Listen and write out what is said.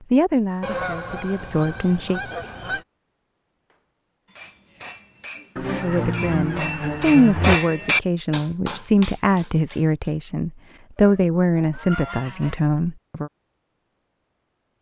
The other lad appeared to be absorbed in shape. With a grin, saying a few words occasionally, which seemed to add to his irritation, though they were in a sympathizing tone.